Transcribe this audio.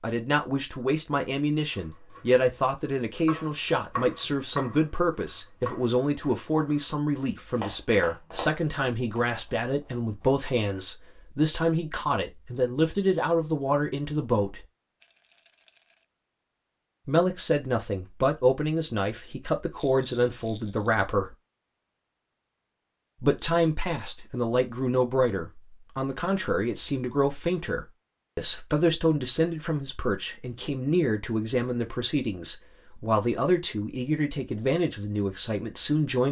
I did not wish to waste my ammunition, yet I thought that an occasional shot might serve some good purpose, if it was only to afford me some relief from despair. The second time he grasped at it, and with both hands. This time he caught it, and then lifted it out of the water into the boat. Melick said nothing, but, opening his knife, he cut the cords and unfolded the wrapper. But time passed, and the light grew no brighter. On the contrary, it seemed to grow fainter. Featherstone descended from his perch and came near to examine the proceedings, while the other two, eager to take advantage of the new excitement, soon joined